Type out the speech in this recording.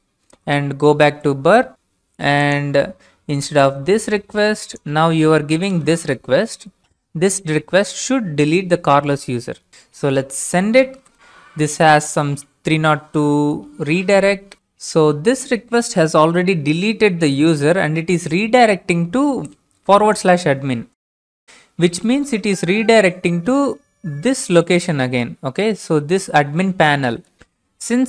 and go back to Burp, and instead of this request, now you are giving this request. This request should delete the Carlos user. So let's send it. This has some 302 redirect. So this request has already deleted the user and it is redirecting to /admin, which means it is redirecting to this location again. Okay, so this admin panel. Since